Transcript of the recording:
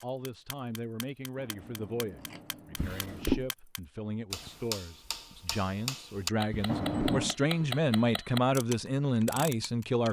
All this time they were making ready for the voyage, repairing a ship and filling it with stores. Giants or dragons or strange men might come out of this inland ice and kill our